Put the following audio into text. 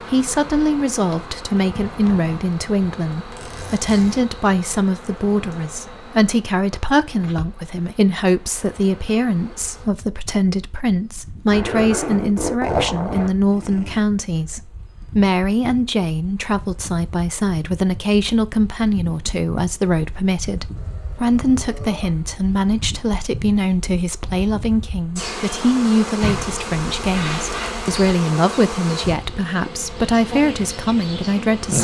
He suddenly resolved to make an inroad into England, attended by some of the borderers, and he carried Perkin along with him in hopes that the appearance of the pretended prince might raise an insurrection in the northern counties. Mary and Jane travelled side by side with an occasional companion or two as the road permitted. Brandon took the hint and managed to let it be known to his play-loving king that he knew the latest French games. Was really in love with him as yet, perhaps, but I fear it is coming and I dread to